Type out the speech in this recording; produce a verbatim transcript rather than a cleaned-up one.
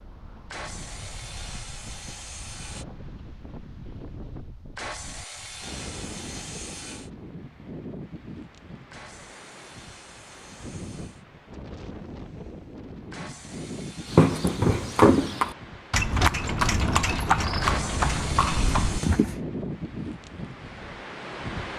(no speech)